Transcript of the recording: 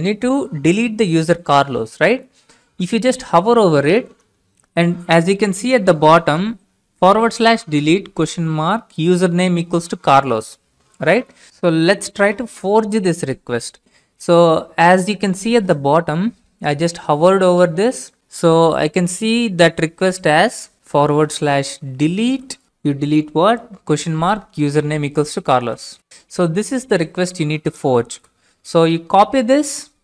You need to delete the user Carlos, right? If you just hover over it, and as you can see at the bottom, /delete ? Username equals to Carlos, right? So let's try to forge this request. So as you can see at the bottom, I just hovered over this. So I can see that request as /delete. You delete what? ? Username equals to Carlos. So this is the request you need to forge. So you copy this